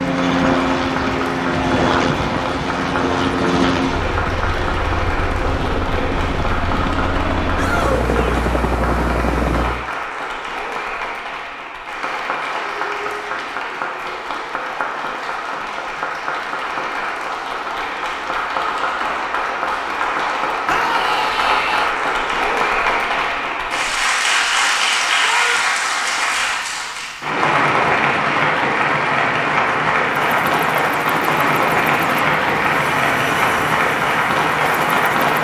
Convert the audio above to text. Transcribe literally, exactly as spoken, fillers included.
(no speech)